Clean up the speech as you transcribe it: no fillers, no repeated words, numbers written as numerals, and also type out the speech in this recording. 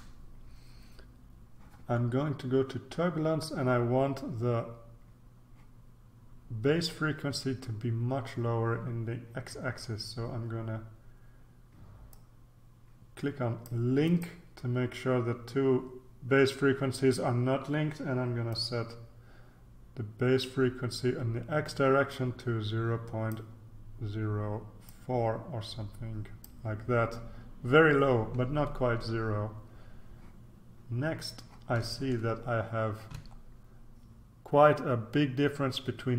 I'm going to go to turbulence, and I want the base frequency to be much lower in the x-axis. So I'm going to click on link to make sure that two base frequencies are not linked, and I'm going to set the base frequency in the x direction to 0.04 or something like that. Very low, but not quite 0. Next, I see that I have quite a big difference between